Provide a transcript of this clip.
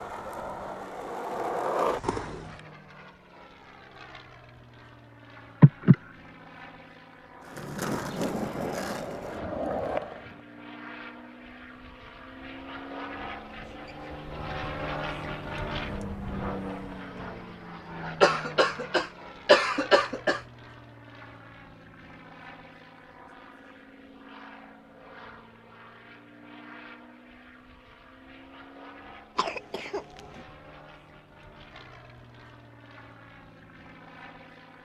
(no speech)